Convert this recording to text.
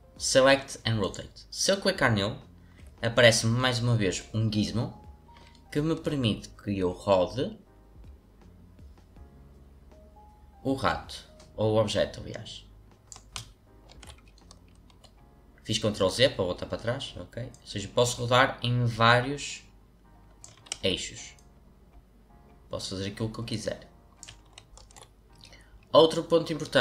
Select and Rotate. Se eu clicar nele, aparece-me mais uma vez um gizmo que me permite que eu rode o rato, ou o objeto, aliás. Fiz Ctrl Z para voltar para trás, ok? Ou seja, posso rodar em vários eixos. Posso fazer aquilo que eu quiser. Outro ponto importante.